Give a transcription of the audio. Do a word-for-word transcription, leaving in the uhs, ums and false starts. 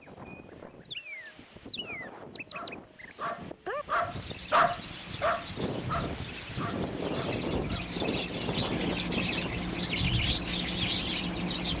(no speech)